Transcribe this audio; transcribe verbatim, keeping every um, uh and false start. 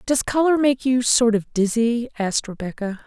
"Does color make you sort of dizzy?" asked Rebecca.